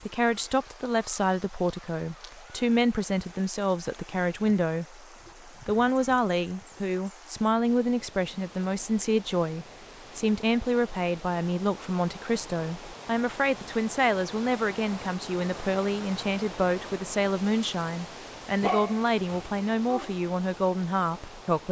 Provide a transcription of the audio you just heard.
The carriage stopped at the left side of the portico. 2 men presented themselves at the carriage window. The one was Ali, who, smiling with an expression of the most sincere joy, seemed amply repaid by a mere look from Monte Cristo. "I am afraid the twin sailors will never again come to you in the pearly, enchanted boat with a sail of moonshine, and the golden lady will play no more for you on her golden harp," Cocles